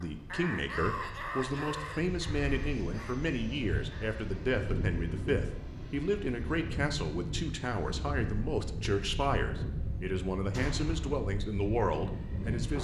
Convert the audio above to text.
The Kingmaker was the most famous man in England for many years after the death of Henry V. He lived in a great castle with 2 towers higher than most church spires. It is one of the handsomest dwellings in the world, and is visited